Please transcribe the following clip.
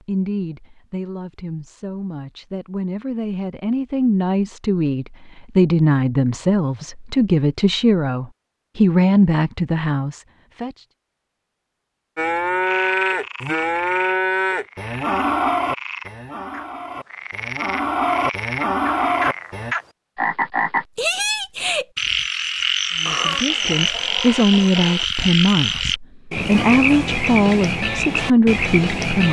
Indeed, they loved him so much that whenever they had anything nice to eat, they denied themselves to give it to Shiro. He ran back to the house, fetched the distance is only about 10 miles, an average fall of 600 feet per mile.